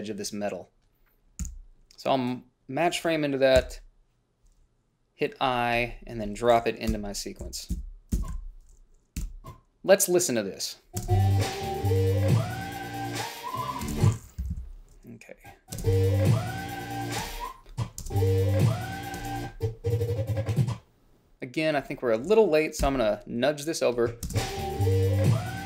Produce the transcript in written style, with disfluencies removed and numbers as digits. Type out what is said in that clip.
edge of this metal. So I'll match frame into that, hit I, and then drop it into my sequence. Let's listen to this. Okay. Again, I think we're a little late, so I'm going to nudge this over.